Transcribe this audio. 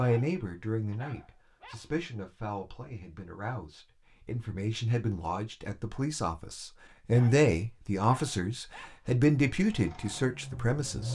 by a neighbor during the night. Suspicion of foul play had been aroused. Information had been lodged at the police office, and they, the officers, had been deputed to search the premises.